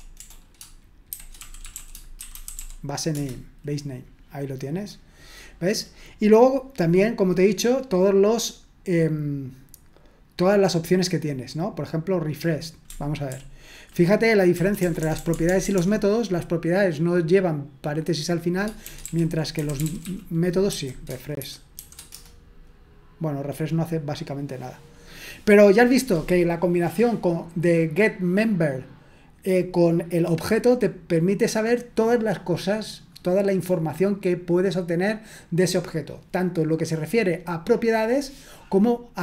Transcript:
Base name, base name, ahí lo tienes, ¿ves? Y luego también, como te he dicho, todas las opciones que tienes, ¿no? Por ejemplo, refresh, vamos a ver. Fíjate la diferencia entre las propiedades y los métodos. Las propiedades no llevan paréntesis al final, mientras que los métodos sí. Refresh. Bueno, refresh no hace básicamente nada. Pero ya has visto que la combinación de getMember con el objeto te permite saber todas las cosas, toda la información que puedes obtener de ese objeto, tanto en lo que se refiere a propiedades como a